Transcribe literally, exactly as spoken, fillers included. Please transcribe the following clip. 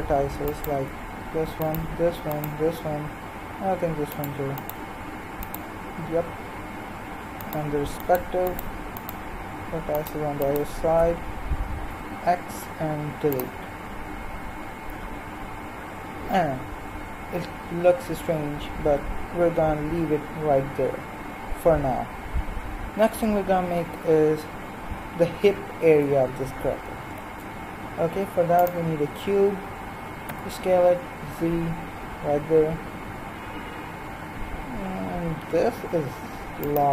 advertisers like this one, this one, this one, I think this one too. Yep. And the respective advertisers on the other side, X and delete. And it looks strange, but we're gonna leave it right there for now. Next thing we're gonna make is the hip area of this grapple. Okay, for that we need a cube. Scale it, Z, right there. And this is large.